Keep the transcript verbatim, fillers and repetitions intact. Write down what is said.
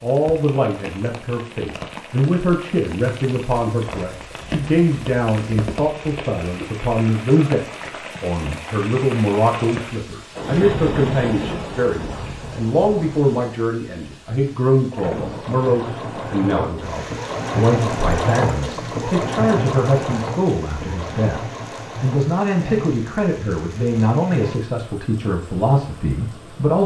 All the light had left her face, and with her chin resting upon her breast, she gazed down in thoughtful silence upon Rosette on her little Morocco slippers. I missed her companionship very much, and long before my journey ended, I had grown cold, morose, and melancholy. Anointed by sadness, took charge of her husband's school after his death, and does not antiquity credit her with being not only a successful teacher of philosophy, but also